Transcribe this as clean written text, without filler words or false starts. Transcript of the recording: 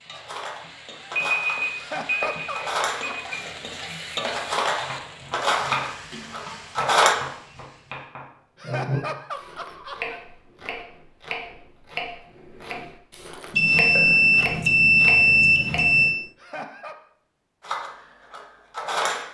(no speech)